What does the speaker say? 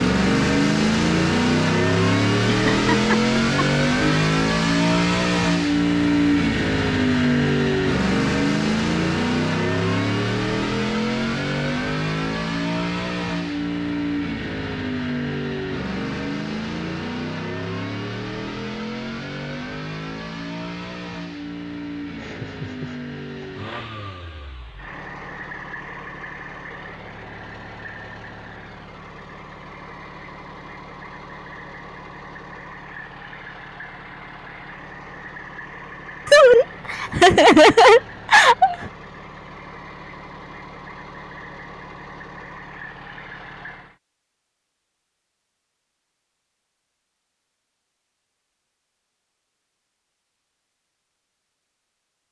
(no speech)